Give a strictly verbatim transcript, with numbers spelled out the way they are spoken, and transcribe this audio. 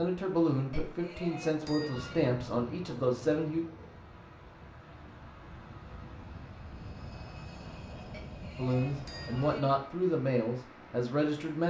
Senator Balloon put fifteen cents worth of stamps on each of those seven huge balloons and whatnot through the mails as registered